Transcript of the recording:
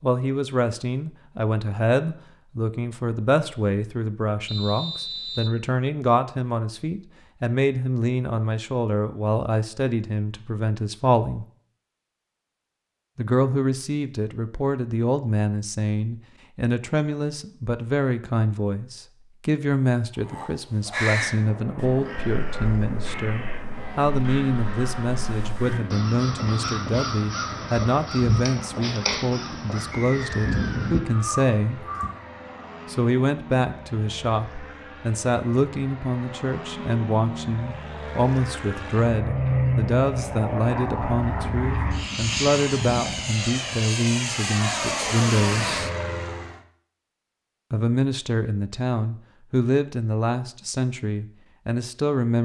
While he was resting, I went ahead, looking for the best way through the brush and rocks, then returning, got him on his feet, and made him lean on my shoulder while I steadied him to prevent his falling. The girl who received it reported the old man as saying, in a tremulous but very kind voice, "Give your master the Christmas blessing of an old Puritan minister." How the meaning of this message would have been known to Mr. Dudley had not the events we have told disclosed it, who can say? So he went back to his shop, and sat looking upon the church and watching, almost with dread, the doves that lighted upon its roof and fluttered about and beat their wings against its windows. Of a minister in the town who lived in the last century and is still remembered